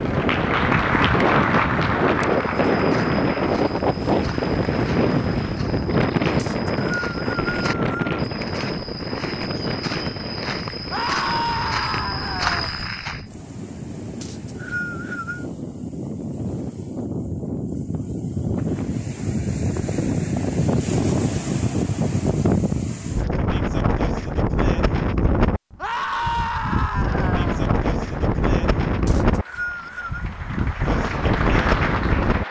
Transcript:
(no speech)